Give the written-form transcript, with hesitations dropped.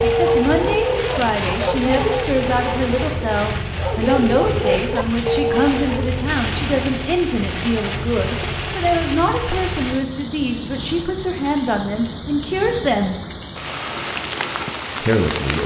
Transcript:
Except Monday through Friday she never stirs out of her little cell, and on those days on which she comes into the town she does an infinite deal of good, for there is not a person who is diseased but she puts her hand on them and cures them." Carelessly